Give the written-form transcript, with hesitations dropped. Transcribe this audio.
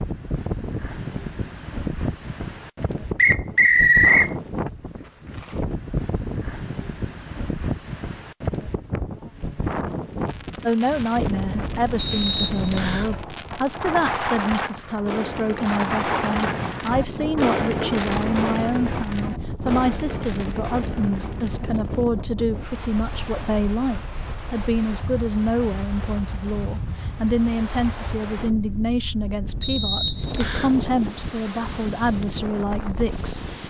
Though no nightmare ever seemed to hear me horrible. As to that, said Mrs. Tulliver, stroking her vest down, I've seen what riches are in my own family, for my sisters have got husbands as can afford to do pretty much what they like, had been as good as nowhere in point of law, and in the intensity of his indignation against Pivart, his contempt for a baffled adversary like Dix,